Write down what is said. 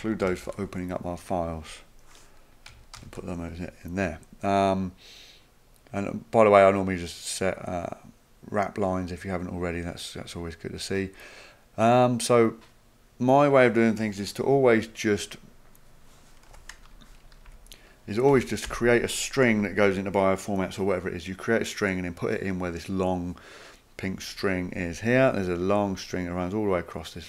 include those for opening up our files and put them in there. And by the way, I normally just set wrap lines if you haven't already. That's always good to see. So my way of doing things is to always just create a string that goes into bioformats or whatever it is. You create a string and then put it in where this long pink string is here. There's a long string that runs all the way across this